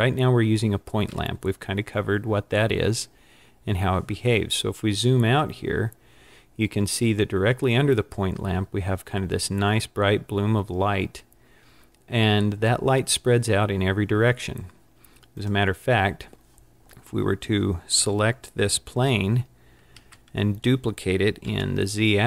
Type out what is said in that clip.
Right now we're using a point lamp. We've kind of covered what that is and how it behaves. So if we zoom out here, you can see that directly under the point lamp we have kind of this nice bright bloom of light, and that light spreads out in every direction. As a matter of fact, if we were to select this plane and duplicate it in the Z